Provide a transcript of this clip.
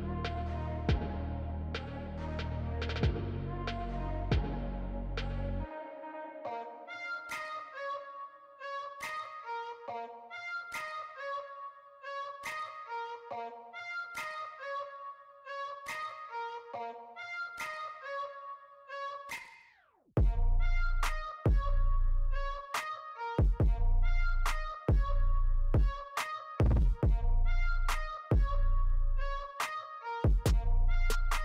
(no speech)